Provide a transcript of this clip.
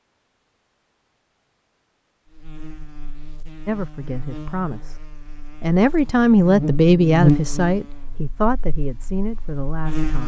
Never forget his promise. And every time he let the baby out of his sight, he thought that he had seen it for the last time.